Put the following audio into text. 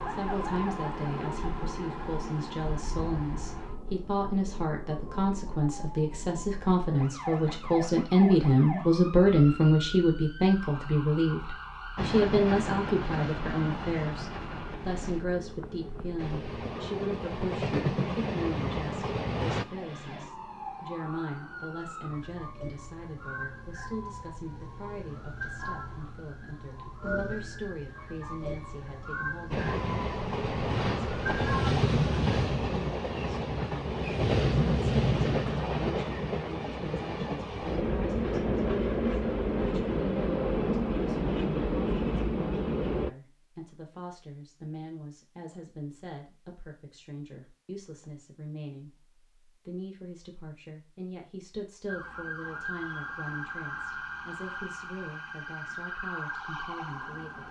Several times that day, as he perceived Coulson's jealous sullenness, he thought in his heart that the consequence of the excessive confidence for which Coulson envied him was a burden from which he would be thankful to be relieved. If she had been less occupied with her own affairs, less engrossed with deep feeling, she would have reproached him, if only in jest, for his carelessness. Jeremiah, the less energetic and decided brother, was still discussing the propriety of the step when Philip entered. The mother's story of crazy Nancy had taken hold of him. And to the Fosters, the man was, as has been said, a perfect stranger. Uselessness of remaining, the need for his departure, and yet he stood still for a little time like one entranced, as if his will had lost all power to compel him to leave it.